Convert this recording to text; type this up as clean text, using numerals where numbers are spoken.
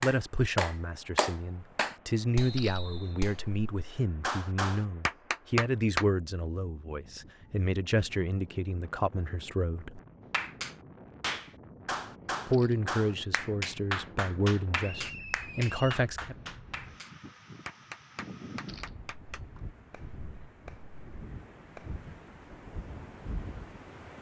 Let us push on, Master Simeon. 'Tis near the hour when we are to meet with him whom you know. He added these words in a low voice and made a gesture indicating the Copmanhurst Road. Ford encouraged his foresters by word and gesture, and Carfax kept...